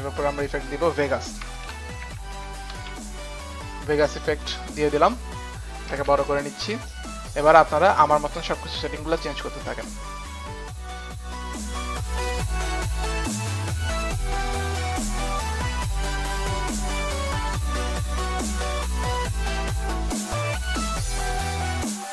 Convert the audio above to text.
এরপর আমরা ইফেক্ট দিব ভেগাস ইফেক্ট দিয়ে দিলাম, এটাকে বড় করে নিচ্ছি। এবার আপনারা আমার মতন সবকিছু সেটিংগুলো চেঞ্জ করতে থাকেন।